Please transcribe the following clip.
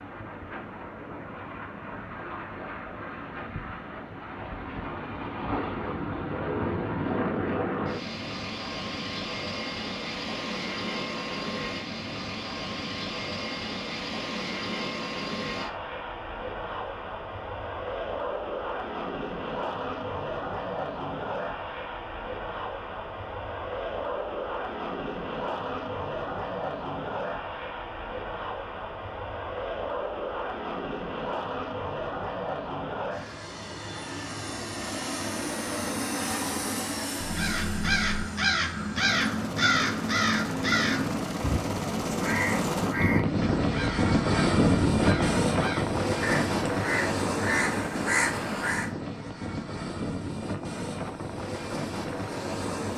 (no speech)